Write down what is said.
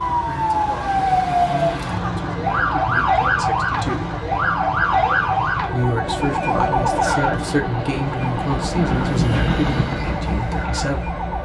New York's first law against the sale of certain game during closed seasons was enacted in 1937.